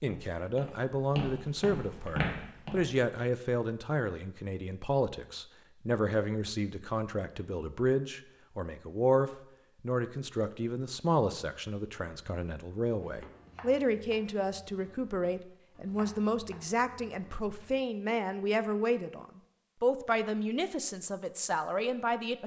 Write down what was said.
In Canada, I belong to the Conservative Party, but as yet I have failed entirely in Canadian politics, never having received a contract to build a bridge, or make a wharf, nor to construct even the smallest section of the Transcontinental Railway. Later he came to us to recuperate, and was the most exacting and profane man we ever waited on, both by the munificence of its salary and by the